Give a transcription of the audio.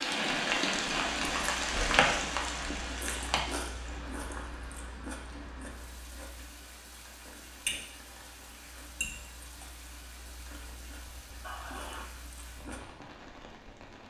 (no speech)